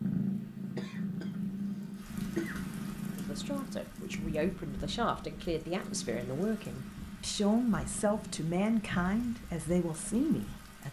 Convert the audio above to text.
The strata, which reopened the shaft and cleared the atmosphere in the working. Shown myself to mankind as they will see me at